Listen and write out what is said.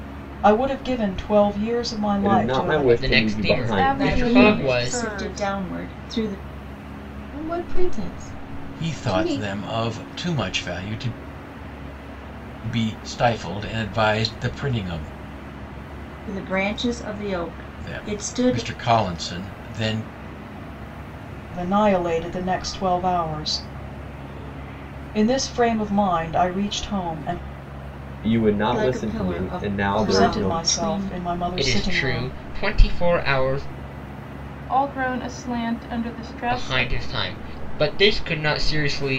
I would have given 12 years of my life to have the next theater. That fog was sifted downward through the... What pretense? He thought them of too much value to be stifled and advised the printing of the branches of the oak. It stood... Mr. Collinson then annihilated the next 12 hours. In this frame of mind, I reached home and you would not listen to me, and now presented myself in my mother's sitting room. It is true, 24 hours all grown aslant under the stress behind his time, but this could not seriously